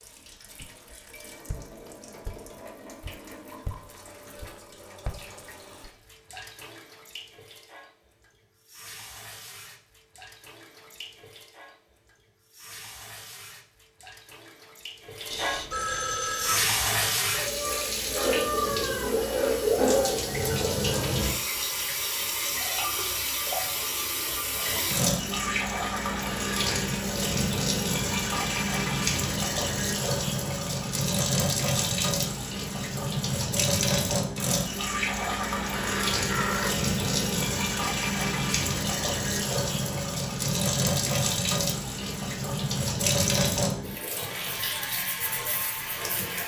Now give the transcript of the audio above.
(no speech)